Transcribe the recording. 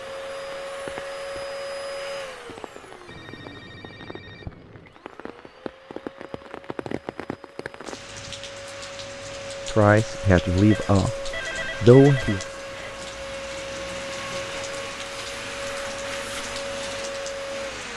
Tries had to leave off, though he